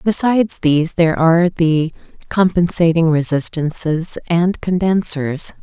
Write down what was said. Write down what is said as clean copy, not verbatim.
Besides these, there are the compensating resistances and condensers.